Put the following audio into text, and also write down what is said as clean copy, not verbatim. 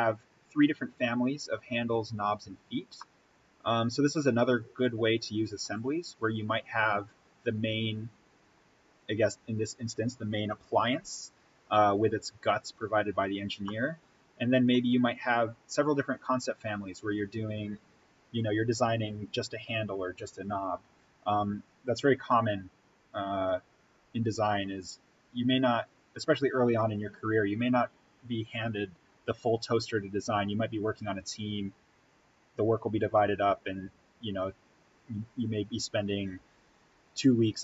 have 3 different families of handles, knobs, and feet. So this is another good way to use assemblies where you might have the main, I guess in this instance, the main appliance with its guts provided by the engineer. And then maybe you might have several different concept families where you're doing, you're designing just a handle or just a knob. That's very common in design is you may not, especially early on in your career, you may not be handed the full toaster to design. You might be working on a team. The work will be divided up and, you may be spending 2 weeks